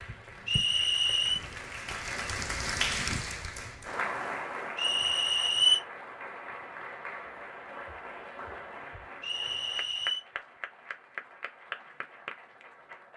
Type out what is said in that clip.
(no speech)